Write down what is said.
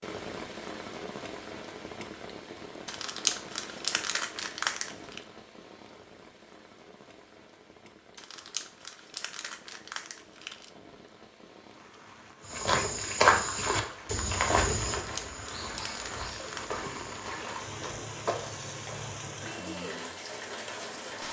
(no speech)